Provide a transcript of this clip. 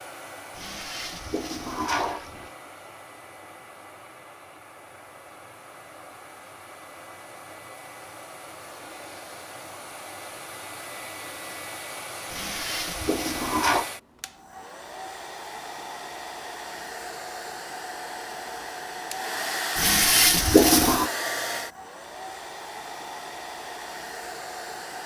(no speech)